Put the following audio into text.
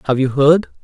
Have you heard?